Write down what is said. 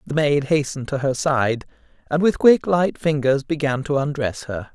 The maid hastened to her side, and with quick, light fingers began to undress her.